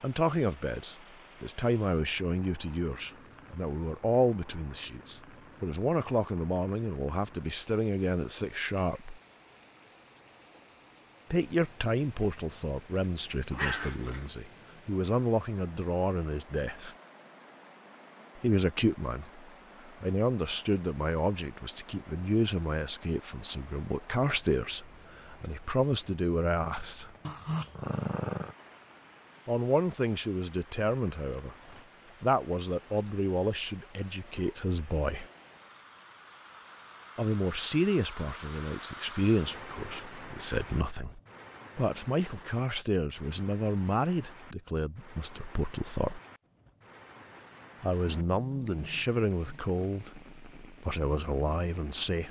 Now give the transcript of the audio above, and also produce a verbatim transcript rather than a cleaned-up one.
And talking of beds, it's time I was showing you to yours, and that we were all between the sheets, for it's one o'clock in the morning, and we'll have to be stirring again at six sharp. Take your time, Portlethorpe, remonstrated Mister Lindsay, who was unlocking a drawer in his desk. He was a cute man, and he understood that my object was to keep the news of my escape from Sir Gilbert Carstairs, and he promised to do what I asked. On one thing she was determined, however. That was that Aubrey Wallace should educate his boy. Of the more serious part of the night's experience, of course, he said nothing. But Michael Carstairs was never married, declared Mister Portlethorpe. I was numbed and shivering with cold, but I was alive and safe.